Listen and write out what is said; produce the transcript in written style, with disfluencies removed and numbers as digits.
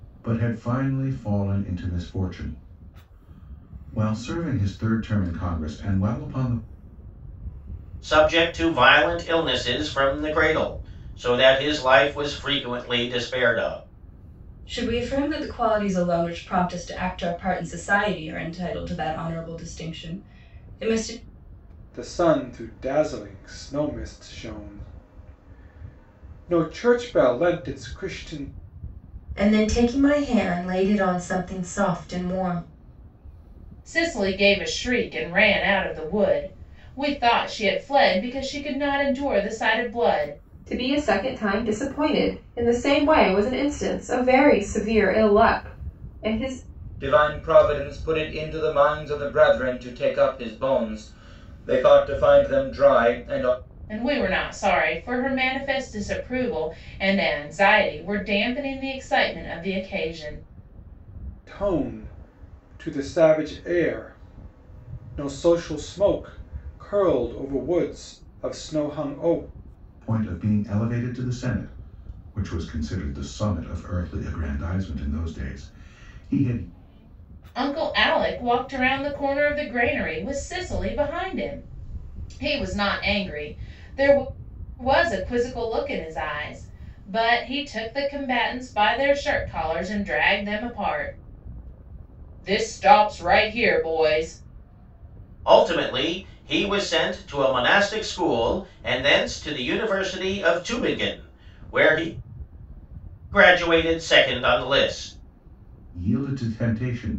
but had finally fallen into misfortune. While serving his third term in Congress and while upon the subject to violent illnesses from the cradle, so that his life was frequently despaired of. Should we affirm that the qualities alone which prompt us to act our part in society are entitled to that honorable distinction? It must... The sun through dazzling snow mists shone. No church bell lent its Christian... And then taking my hand, laid it on something soft and warm. Cicely gave a shriek and ran out of the wood. We thought she had fled because she could not endure the sight of blood. To be a second time disappointed in the same way was an instance of very severe ill luck, and his divine providence put it into the minds of the brethren to take up his bones. They thought to find them dry, and we were not sorry, for her manifest disapproval and anxiety were dampening the excitement of the occasion. Tone to the savage air. No social smoke curled over woods of snow-hung oak. Point of being elevated to the Senate, which was considered the summit of earthly aggrandizement in those days, he had... Uncle Alec walked around the corner of the granary with Cicely behind him. He was not angry. There was a quizzical look in his eyes, but he took the combatants by their shirt collars and dragged them apart. This stops right here, boys. Ultimately, he was sent to a monastic school and thence to the University of Tübingen, where he graduated second on the list. Yielded to temptation